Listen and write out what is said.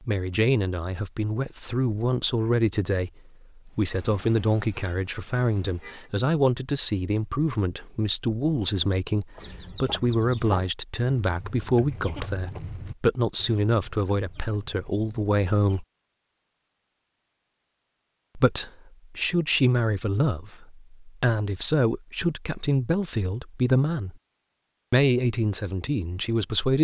Mary Jane and I have been wet through once already today. We set off in the donkey carriage for Farringdon, as I wanted to see the improvement Mr. Walls is making, but we were obliged to turn back before we got there, but not soon enough to avoid a pelter all the way home. But should she marry for love? And if so, should Captain Belfield be the man? May 1817, she was persuaded